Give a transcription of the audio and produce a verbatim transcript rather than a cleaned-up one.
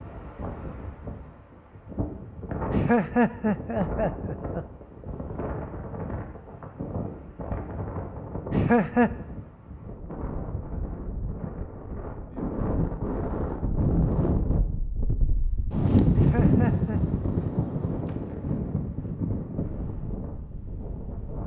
(no speech)